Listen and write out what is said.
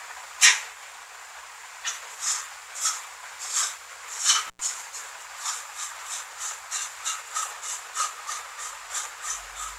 (no speech)